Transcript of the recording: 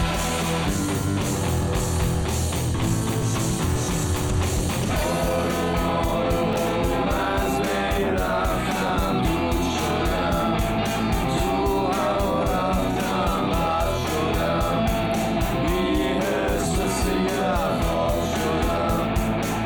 (no speech)